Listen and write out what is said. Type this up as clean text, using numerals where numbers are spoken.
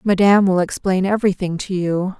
Madame will explain everything to you.